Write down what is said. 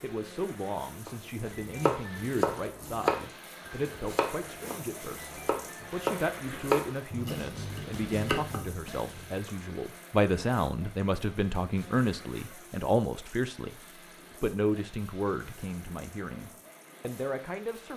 It was so long since she had been anything near the right side that it felt quite strange at first. But she got used to it in a few minutes and began talking to herself as usual. By the sound, they must have been talking earnestly and almost fiercely, but no distinct word came to my hearing. And they're a kind of